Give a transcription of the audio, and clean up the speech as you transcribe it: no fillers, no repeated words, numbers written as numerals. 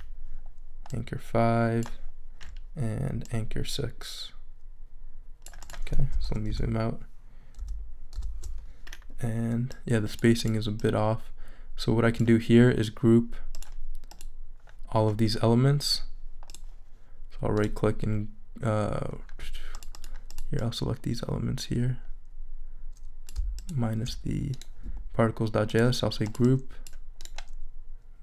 anchor 5, and anchor 6. Okay, so let me zoom out. And yeah, the spacing is a bit off. So what I can do here is group all of these elements. So I'll right click and here I'll select these elements here, minus the particles.js. I'll say group,